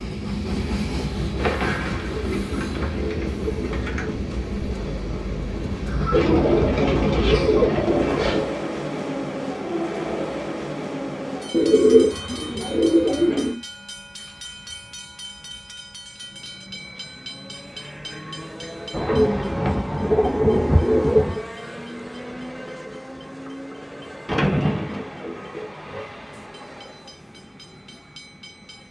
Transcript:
(no speech)